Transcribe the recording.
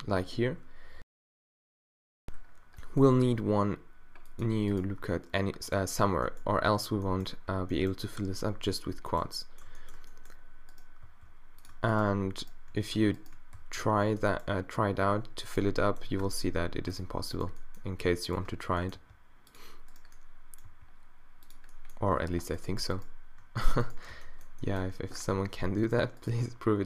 like here. We'll need one new loop cut somewhere, or else we won't be able to fill this up just with quads. And if you try it out to fill it up, you will see that it is impossible, in case you want to try it. Or at least I think so. Yeah, if someone can do that, please prove it.